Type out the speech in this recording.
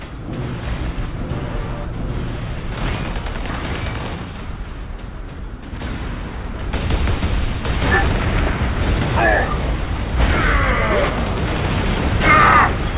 (no speech)